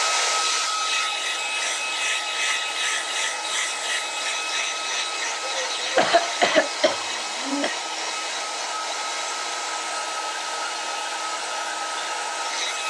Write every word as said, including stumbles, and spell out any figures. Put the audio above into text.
(no speech)